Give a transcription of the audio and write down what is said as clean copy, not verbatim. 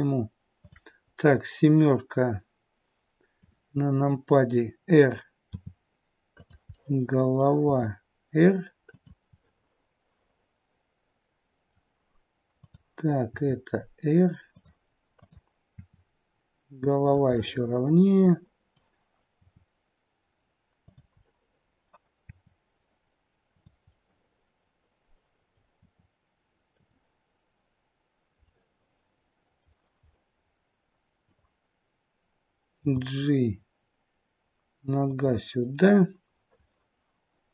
Так, семерка на нампаде R, голова R. Так, это R. Голова еще ровнее. G. Нога сюда.